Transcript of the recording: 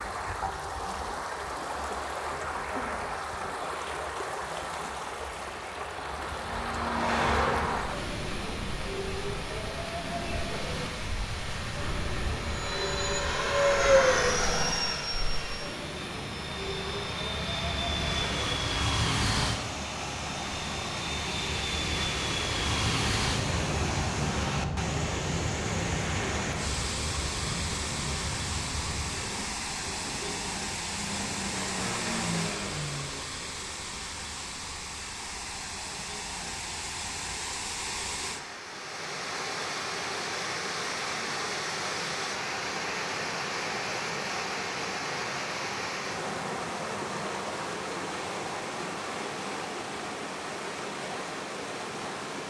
(no speech)